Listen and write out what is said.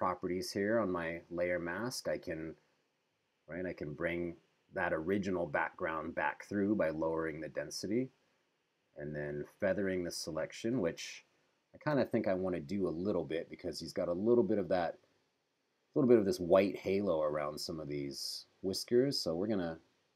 properties here on my layer mask, I can bring that original background back through by lowering the density and then feathering the selection, which I kind of think I want to do a little bit because he's got a little bit of that, a little bit of this white halo around some of these whiskers. So we're gonna